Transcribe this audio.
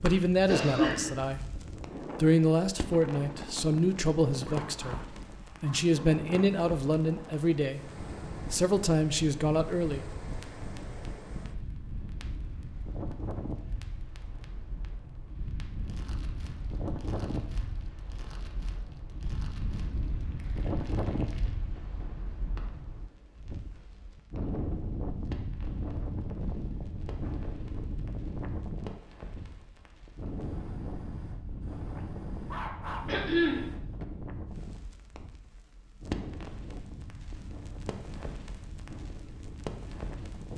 But even that is not all, said I. During the last fortnight, some new trouble has vexed her, and she has been in and out of London every day. Several times she has gone out early.